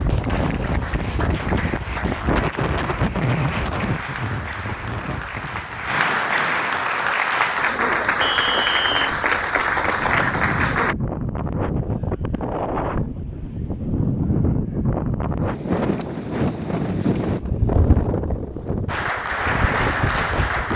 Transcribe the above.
(no speech)